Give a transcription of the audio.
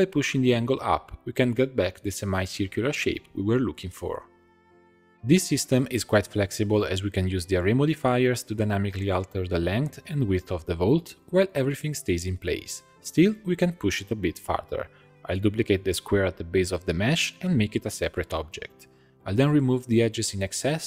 By pushing the angle up, we can get back the semicircular shape we were looking for. This system is quite flexible as we can use the array modifiers to dynamically alter the length and width of the vault while everything stays in place. Still, we can push it a bit farther. I'll duplicate the square at the base of the mesh and make it a separate object. I'll then remove the edges in excess